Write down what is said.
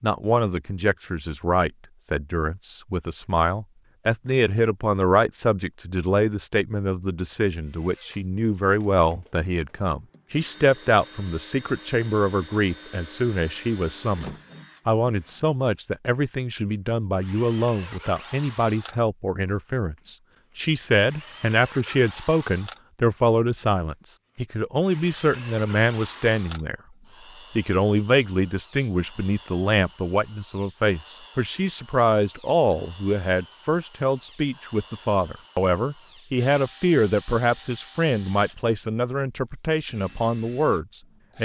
"Not one of the conjectures is right," said Durrance, with a smile. Ethne had hit upon the right subject to delay the statement of the decision to which she knew very well that he had come. He stepped out from the secret chamber of her grief as soon as she was summoned. "I wanted so much that everything should be done by you alone without anybody's help or interference," she said, and after she had spoken, there followed a silence. He could only be certain that a man was standing there. He could only vaguely distinguish beneath the lamp the whiteness of a face, for she surprised all who had first held speech with the father. However, he had a fear that perhaps his friend might place another interpretation upon the words,